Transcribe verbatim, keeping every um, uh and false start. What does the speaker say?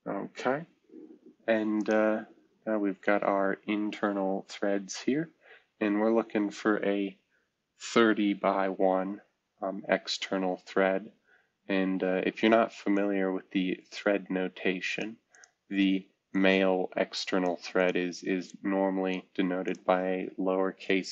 Okay, and uh, now we've got our internal threads here, and we're looking for a thirty by one um, external thread. And uh, if you're not familiar with the thread notation, the male external thread is, is normally denoted by a lowercase